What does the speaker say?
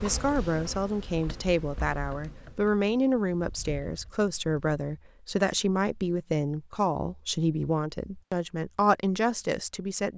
Miss Scarborough seldom came to table at that hour, but remained in her room upstairs, close to her brother, so that she might be within call should he be wanted. Judgment ought in justice to be set